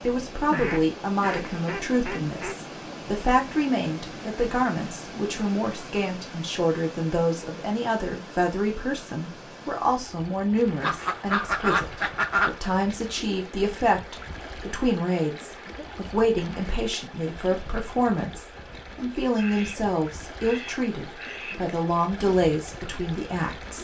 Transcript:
There was probably a modicum of truth in this. The fact remained that the garments, which were more scant and shorter than those of any other feathery person, were also more numerous and exquisite. At times achieved the effect, between raids, of waiting impatiently for a performance and feeling themselves ill treated by the long delays between the acts.